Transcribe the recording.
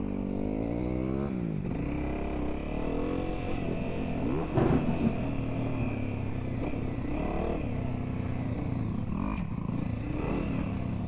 (no speech)